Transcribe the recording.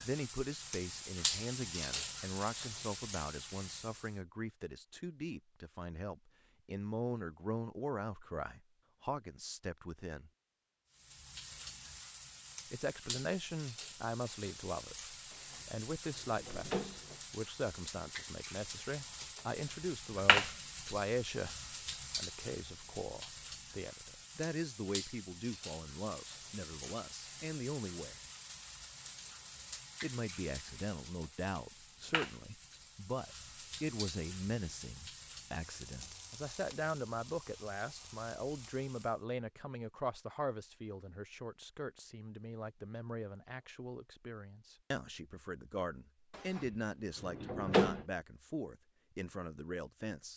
Then he put his face in his hands again and rocked himself about as one suffering a grief that is too deep to find help in moan or groan or outcry. Hawkins stepped within. Its explanation I must leave to others, and with this slight preface, which circumstances make necessary, I introduce the world to Ayesha and the Caves of Kor, the editor. That is the way people do fall in love, nevertheless, and the only way. It might be accidental, no doubt, certainly, but it was a menacing accident. As I sat down to my book at last, my old dream about Lena coming across the harvest field in her short skirt seemed to me like the memory of an actual experience. Now she preferred the garden, and did not dislike to promenade back and forth in front of the railed fence.